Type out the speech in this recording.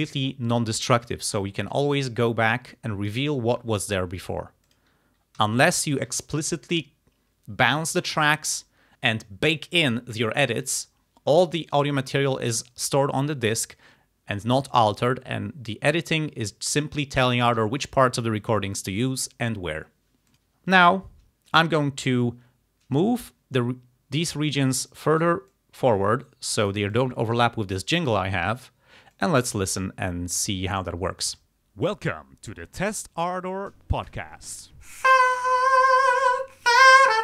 completely non-destructive, so we can always go back and reveal what was there before. Unless you explicitly bounce the tracks and bake in your edits, all the audio material is stored on the disk and not altered, and the editing is simply telling Ardour which parts of the recordings to use and where. Now, I'm going to move these regions further forward so they don't overlap with this jingle I have, and let's listen and see how that works. Welcome to the Test Ardour podcast.